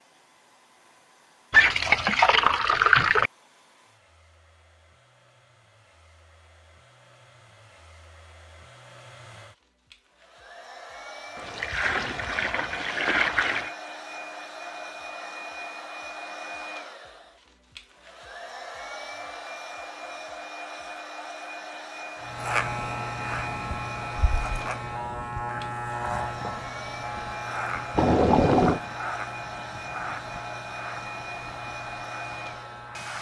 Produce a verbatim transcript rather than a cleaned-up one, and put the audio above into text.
(no speech)